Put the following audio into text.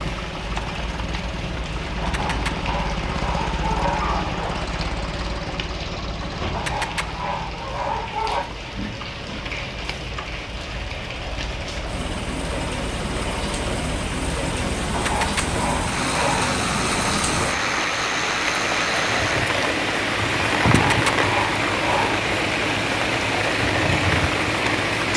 (no speech)